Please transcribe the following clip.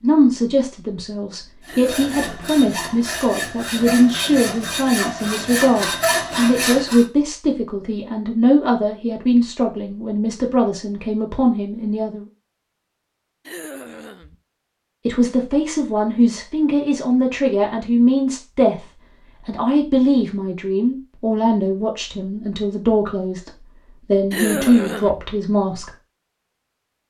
None suggested themselves, yet he had promised Miss Scott that he would ensure her silence in this regard, and it was with this difficulty and no other he had been struggling when Mr. Brotherson came upon him in the other. It was the face of one whose finger is on the trigger and who means death, and I believe my dream. Orlando watched him until the door closed. Then he too dropped his mask.